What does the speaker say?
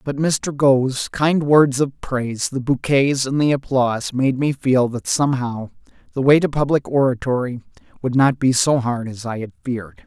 But Mr. Gough's kind words of praise, the bouquets, and the applause made me feel that somehow the way to public oratory would not be so hard as I had feared.